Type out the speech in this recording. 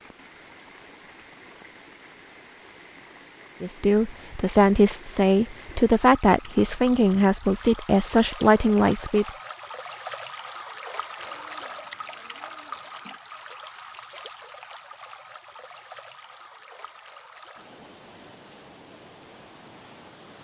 is due, the scientists say, to the fact that his thinking has proceeded at such lightning-like speed.